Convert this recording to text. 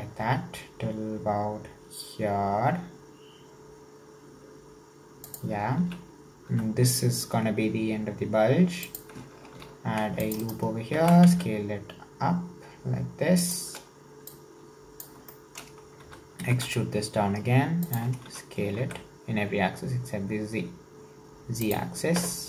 like that till about here. Yeah, this is gonna be the end of the bulge. Add a loop over here, scale it up like this, extrude this down again and scale it in every axis except the Z axis.